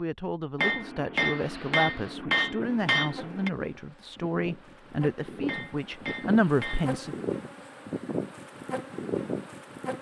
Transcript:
we are told of a little statue of Aesculapius which stood in the house of the narrator of the story, and at the feet of which a number of pensive